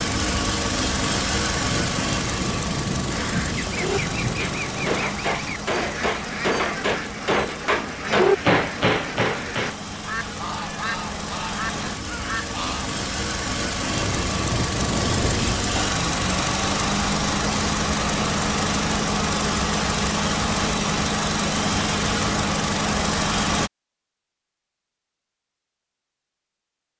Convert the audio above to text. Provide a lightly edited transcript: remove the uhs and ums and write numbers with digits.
(no speech)